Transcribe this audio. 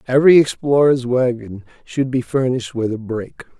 Every explorer's wagon should be furnished with a brake.